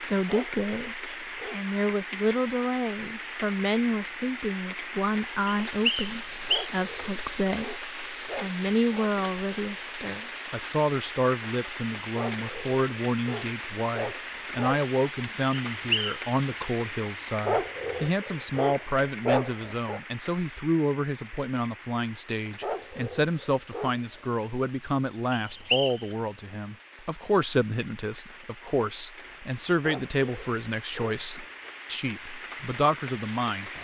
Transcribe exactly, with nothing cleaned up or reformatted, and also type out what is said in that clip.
So did they, and there was little delay, for men were sleeping with one eye open, as folks say, and many were already astir. I saw their starved lips in the gloam with horrid warning gaped wide, and I awoke and found me here on the cold hill's side. He had some small private means of his own, and so he threw over his appointment on the flying stage, and set himself to find this girl who had become at last all the world to him. Of course, said the hypnotist, of course, and surveyed the table for his next choice. Sheep, but doctors of the mind,